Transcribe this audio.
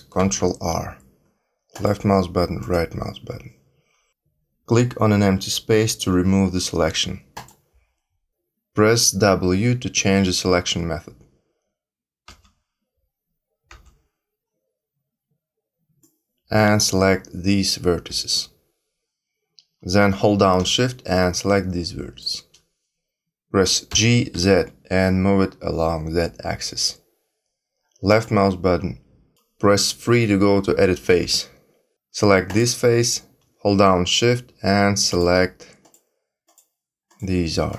Ctrl R. Left mouse button, right mouse button. Click on an empty space to remove the selection. Press W to change the selection method. And select these vertices. Then hold down Shift and select these vertices. Press G, Z and move it along that axis. Left mouse button. Press free to go to Edit Face. Select this face, hold down Shift and select these arcs.